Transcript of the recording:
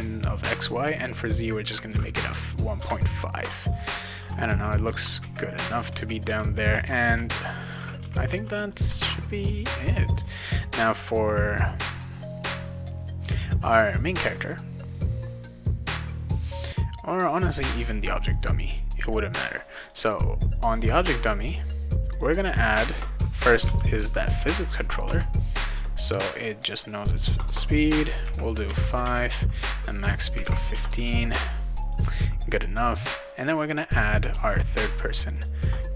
of xy, and for z we're just going to make it a 1.5. I don't know, it looks good enough to be down there, and I think that should be it. Now for our main character, or honestly even the object dummy, it wouldn't matter. So on the object dummy, we're gonna add, first is that physics controller, so it just knows its speed. We'll do 5 and max speed of 15, good enough. And then we're gonna add our third person